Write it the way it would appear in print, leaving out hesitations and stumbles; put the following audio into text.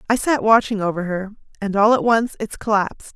I sat watching over her, and all at once it's collapsed.